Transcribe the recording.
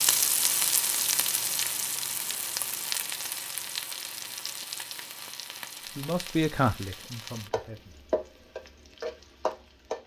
You must be a Catholic and come to heaven.